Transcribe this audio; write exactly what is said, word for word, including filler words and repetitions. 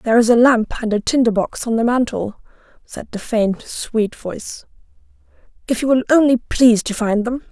"There is a lamp and a tinderbox on the mantel," said the faint, sweet voice. "If you will only please to find them,